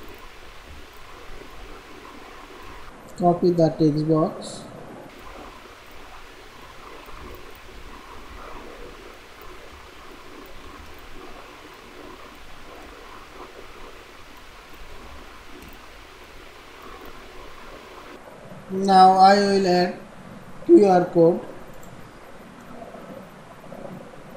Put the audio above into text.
Copy the text box. Now I will add QR code.